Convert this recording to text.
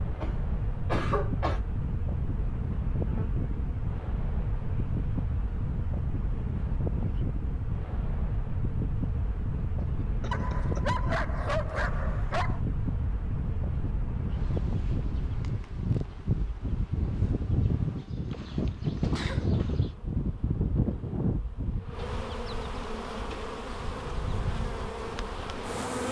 (no speech)